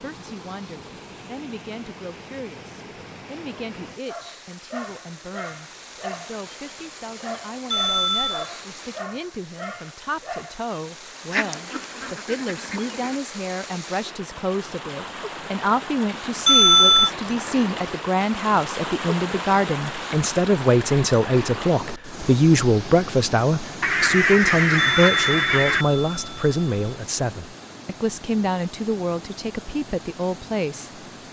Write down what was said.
First he wondered, then he began to grow curious. Then he began to itch and tingle and burn, as though 50,000 I-want-to-know nettles were sticking into him from top to toe. Well, the fiddler smoothed down his hair and brushed his clothes a bit, and off he went to see what was to be seen at the grand house at the end of the garden. Instead of waiting till 8 o'clock, the usual breakfast hour, Superintendent Birchall brought my last prison meal at 7. Nicholas came down into the world to take a peep at the old place.